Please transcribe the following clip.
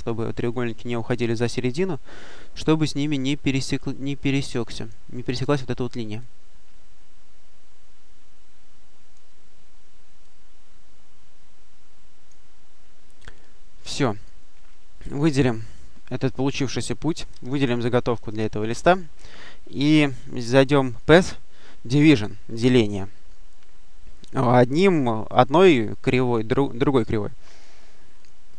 чтобы треугольники не уходили за середину, чтобы с ними не пересеклась вот эта вот линия. Все. Выделим этот получившийся путь, выделим заготовку для этого листа и зайдем Path Division, деление. Одной кривой, другой кривой.